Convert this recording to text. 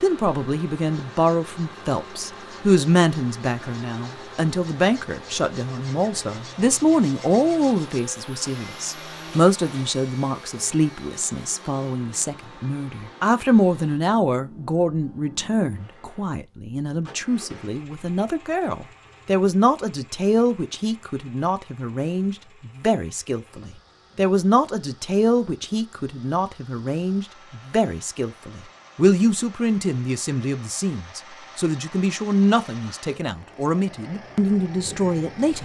Then probably he began to borrow from Phelps, who's Manton's backer now, until the banker shut down him also. This morning all the faces were serious. Most of them showed the marks of sleeplessness following the second murder. After more than an hour, Gordon returned quietly and unobtrusively with another girl. There was not a detail which he could not have arranged very skillfully. Will you superintend the assembly of the scenes, so that you can be sure nothing is taken out or omitted? Intending to destroy it later.